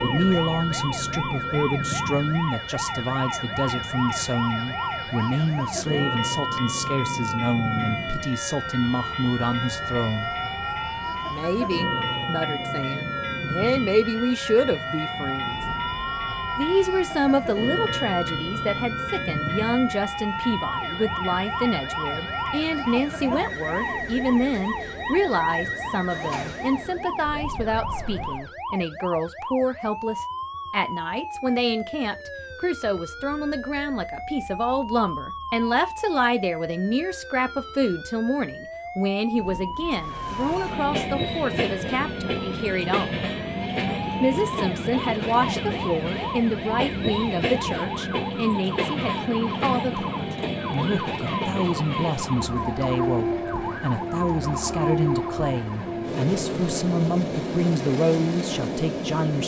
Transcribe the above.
Me along some strip of herb strown That just divides the desert from the sown, Where name of slave and sultan scarce is known, And pity Sultan Mahmoud on his throne." "Maybe," muttered Sam, "and maybe we should have be friends." These were some of the little tragedies that had sickened young Justin Peabody with life in Edgewood, and Nancy Wentworth, even then, realized some of them and sympathized without speaking in a girl's poor, helpless. At nights, when they encamped, Crusoe was thrown on the ground like a piece of old lumber and left to lie there with a mere scrap of food till morning, when he was again thrown across the horse of his captor and carried off. Mrs. Simpson had washed the floor in the right wing of the church, and Nancy had cleaned all the paint. "Look, 1,000 blossoms with the day woke, and 1,000 scattered into clay, and this fersome month that brings the rose shall take James